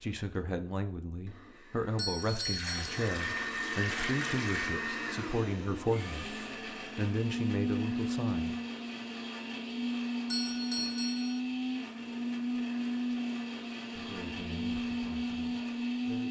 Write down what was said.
She shook her head languidly, her elbow resting on his chair, and 3 finger tips supporting her forehead, and then she made a little sign.